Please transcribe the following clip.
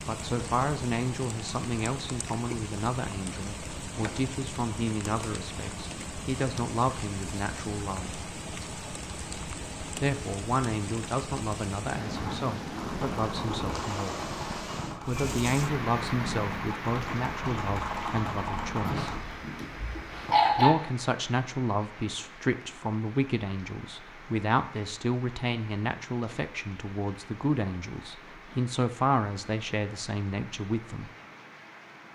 But so far as an angel has something else in common with another angel, or differs from him in other respects, he does not love him with natural love. Therefore, one angel does not love another as himself, but loves himself more. Whether the angel loves himself with both natural love and love of choice. Nor can such natural love be stripped from the wicked angels, without their still retaining a natural affection towards the good angels, insofar as they share the same nature with them.